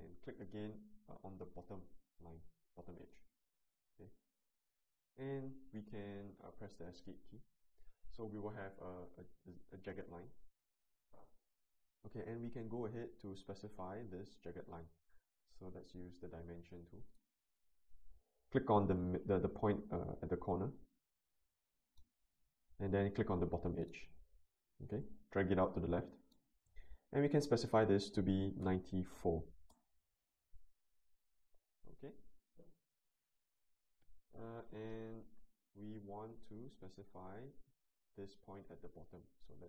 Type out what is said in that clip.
and click again on the bottom line, bottom edge. Okay, and we can press the escape key. So we will have a jagged line. Okay, and we can go ahead to specify this jagged line. So let's use the dimension tool. Click on the point at the corner, and then click on the bottom edge. Okay, drag it out to the left, and we can specify this to be 94. Okay, and we want to specify this point at the bottom. So